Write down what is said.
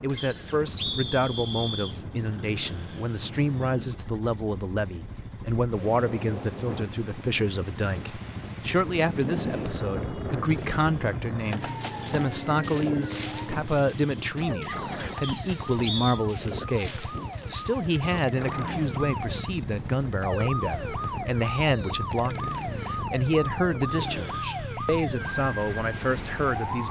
It was that first redoubtable moment of inundation, when the stream rises to the level of the levee, and when the water begins to filter through the fissures of a dike. Shortly after this episode, a Greek contractor named Themistocles Kapodimitrini had an equally marvelous escape. Still he had, in a confused way, perceived that gun barrel aimed at him, and the hand which had blocked it, and he had heard the discharge. Days at Tsavo, when I first heard that these